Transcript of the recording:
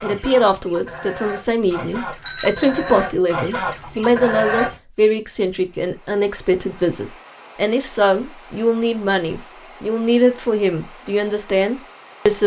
It appeared afterwards that on the same evening, at 11:20, he made another very eccentric and unexpected visit. And if so, you will need money. You will need it for him. Do you understand?